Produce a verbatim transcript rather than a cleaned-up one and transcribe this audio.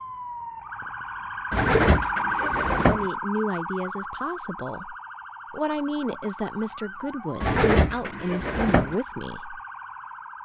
Many new ideas as possible. What I mean is that Mister Goodwood is out in the steamer with me.